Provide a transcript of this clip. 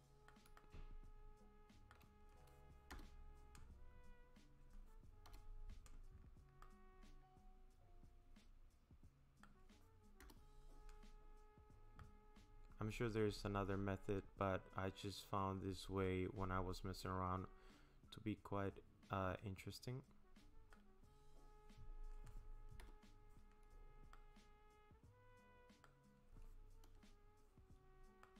I'm sure there's another method, but I just found this way when I was messing around to be quite interesting.